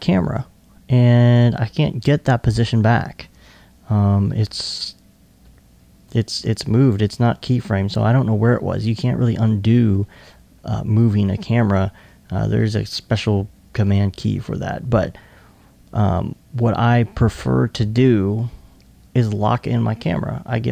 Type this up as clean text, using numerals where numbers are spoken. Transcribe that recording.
camera, and I can't get that position back. It's moved. It's not keyframe, so I don't know where it was. You can't really undo moving a camera. There's a special command key for that, but what I prefer to do is lock in my camera. I get